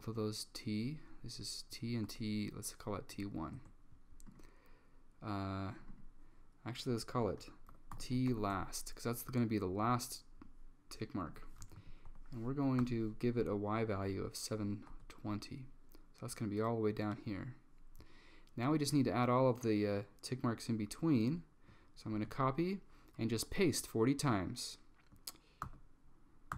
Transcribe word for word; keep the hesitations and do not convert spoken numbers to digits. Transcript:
for those t. This is t and t. Let's call it t one. Uh, actually, let's call it t last, because that's going to be the last tick mark. And we're going to give it a y value of seven twenty. So that's going to be all the way down here. Now we just need to add all of the uh, tick marks in between. So I'm going to copy and just paste forty times.